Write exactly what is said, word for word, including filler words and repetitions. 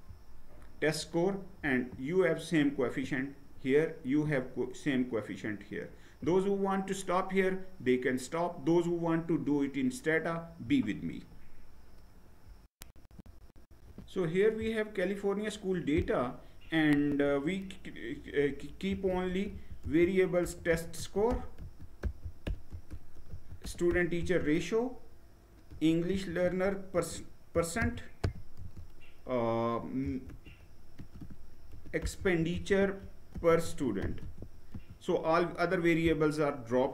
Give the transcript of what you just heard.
test score, and you have same coefficient here, you have co same coefficient here. Those who want to stop here, they can stop. Those who want to do it in Stata, be with me. So here we have California school data, and uh, we keep only variables test score, student teacher ratio, English learner percent, uh, expenditure per student. So all other variables are dropped